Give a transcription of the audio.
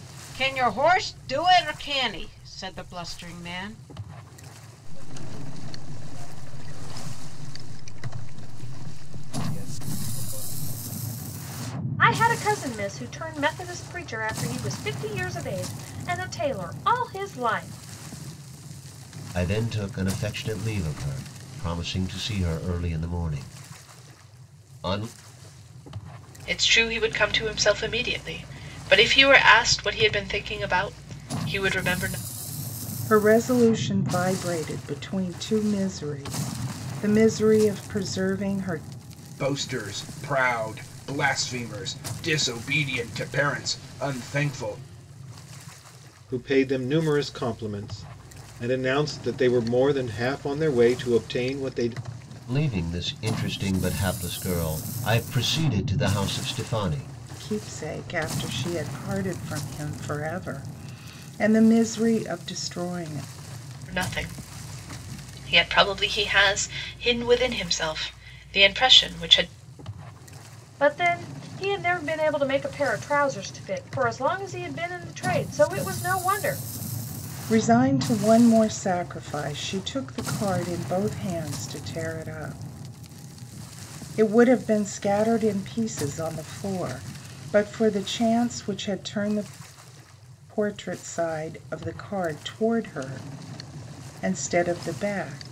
"Can your horse do it, or can't he?" said the blustering man. "I had a cousin, miss, who turned Methodist preacher after he was 50 years of age, and a tailor all his life." I then took an affectionate leave of her, promising to see her early in the morning. It's true he would come to himself immediately, but if he were asked what he had been thinking about, he would remember nothing. Her resolution vibrated between two miseries, the misery of preserving her boasters, proud, blasphemers, disobedient to parents, unthankful, who paid them numerous compliments, and announced that they were more than half on their way to obtain what they... Leaving this interesting but hapless girl, I proceeded to the house of Stefani. Keepsake after she had parted from him forever, and the misery of destroying it. Nothing. Yet probably he has, hidden within himself, the impression which had... But then, he had never been able to make a pair of trousers to fit for as long as he had been in the trade, so it was no wonder. Resigned to one more sacrifice, she took the card in both hands to tear it up. It would have been scattered in pieces on the floor, but for the chance which had turned the portrait side of the card toward her instead of the back.